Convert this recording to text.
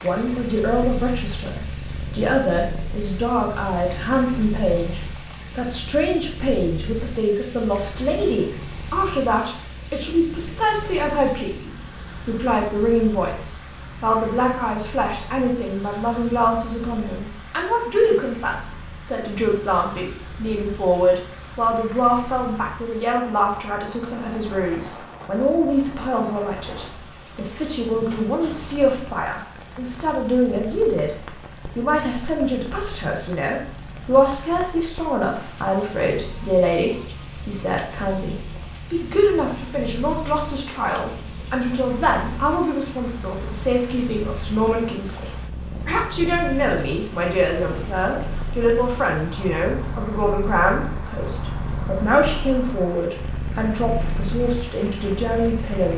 One was the Earl of Rochester, the other is a dark-eyed, handsome page, that strange page with the face of the lost lady." "After that, it shall be precisely as I please," replied the ringing voice, while the black eyes flashed anything but loving glances upon him. "And what do you confess?" said the Duke blandly, leaning forward, while the dwarf fell back with a yell of laughter at the success of his ruse. "When all these piles are lighted, the city will be one sea of fire. Instead of doing as you did, you might have sent to the post-house, you know." "You are scarcely strong enough, I am afraid, dear lady," he said, kindly. "Be good enough to finish Lord Gloucester's trial, and until then I will be responsible for the safekeeping of Sir Norman Kingsley. Perhaps you don't know me, my dear young sir, your little friend, you know, of the Golden Crown post." But now she came forward, and dropped exhausted into the dewy pillow